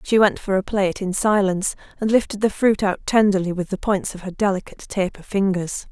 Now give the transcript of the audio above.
She went for a plate in silence and lifted the fruit out tenderly with the points of her delicate taper fingers.